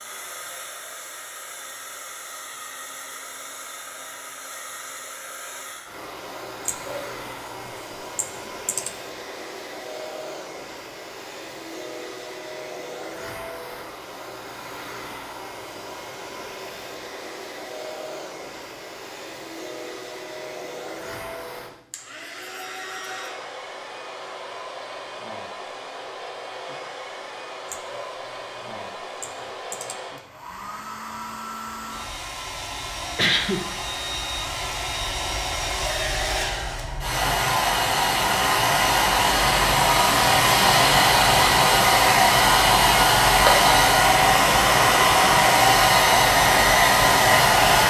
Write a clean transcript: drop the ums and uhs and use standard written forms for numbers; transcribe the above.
(no speech)